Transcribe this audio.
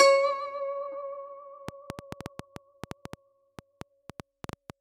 (no speech)